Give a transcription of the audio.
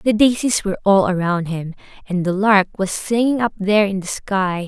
The daisies were all around him, and the lark was singing up there in the sky